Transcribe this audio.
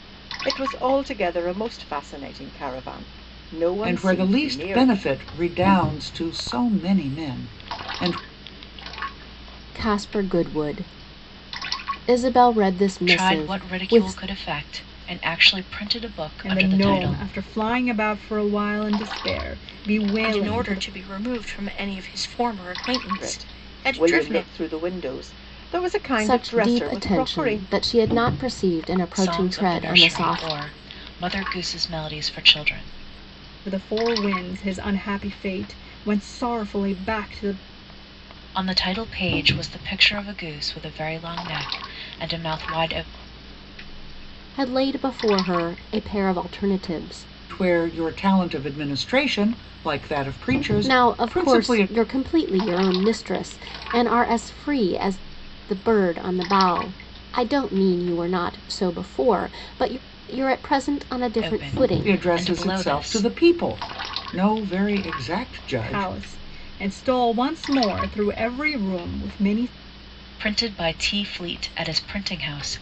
It was altogether a most fascinating caravan. No one and where the least benefit redounds to so many men. And Caspar Goodwood. Isabel read this missive. Tried what ridicule could effect, and actually printed a book under the title. After flying about for a while in despair, bewailing, in order to be removed from any of his former acquaintance, had driven it through the windows. There was a kind of dresser with crockery that she had not perceived an approaching tread on the soft floor. Mother Goose's Melodies for Children. For the four winds, his unhappy fate went sorrowfully back to the... On the title page was the picture of a goose with a very long neck and a mouth wide open. Had laid before her a pair of alternatives. Where your talent of administration, like that of preachers... Now, of course, you're completely your own mistress, and are as free as the bird on the bough. I don't mean you were not so before, but you're at present on a different footing. It addresses itself to the people. No very exact judge. House, and stole once more through every room with many... Printed by T. Fleet at his printing house.